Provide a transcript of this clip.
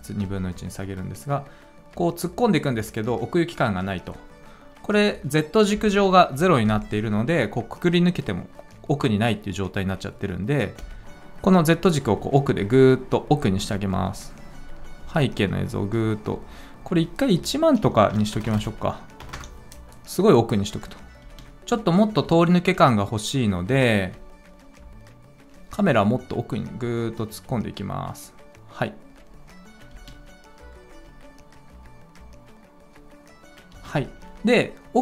2分の1に下げるんですが、こう突っ込んでいくんですけど、奥行き感がないと。これ Z 軸上が0になっているので、こうくくり抜けても奥にないっていう状態になっちゃってるんで、この Z 軸をこう奥でぐーっと奥にしてあげます。背景の映像をぐーっと。これ一回1万とかにしときましょうか。すごい奥にしとくと。ちょっともっと通り抜け感が欲しいので、カメラはもっと奥にぐーっと突っ込んでいきます。はい。はい。で、